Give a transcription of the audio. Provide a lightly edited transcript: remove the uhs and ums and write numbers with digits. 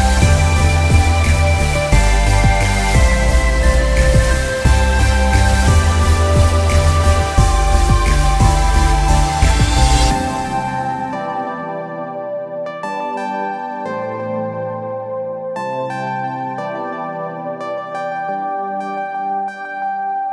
(no speech)